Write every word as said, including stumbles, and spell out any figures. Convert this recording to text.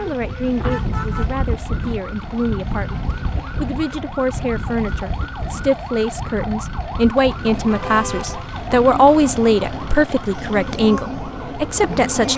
The parlour at Green Gables was a rather severe and gloomy apartment, with rigid horsehair furniture, stiff lace curtains, and white antimacassars that were always laid at a perfectly correct angle, except at such